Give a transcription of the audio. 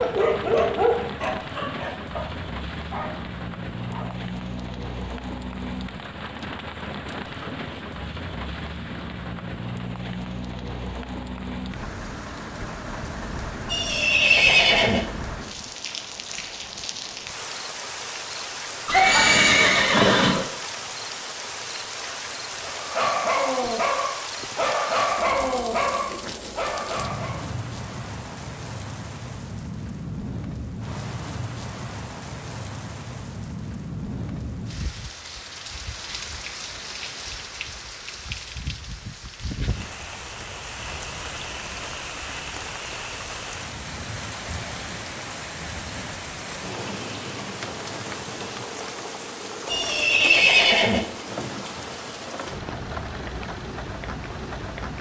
(no speech)